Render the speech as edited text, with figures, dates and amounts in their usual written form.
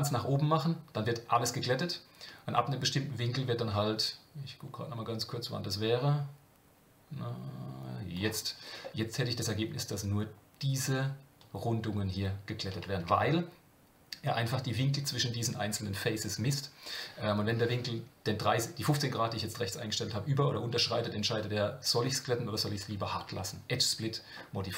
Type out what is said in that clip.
nach oben machen, dann wird alles geglättet und ab einem bestimmten Winkel wird dann halt, ich gucke gerade nochmal ganz kurz, wann das wäre, jetzt hätte ich das Ergebnis, dass nur diese Rundungen hier geglättet werden, weil er einfach die Winkel zwischen diesen einzelnen Faces misst. Und wenn der Winkel die 15 Grad, die ich jetzt rechts eingestellt habe, über- oder unterschreitet, entscheidet er, soll ich es glätten oder soll ich es lieber hart lassen. Edge Split Modify.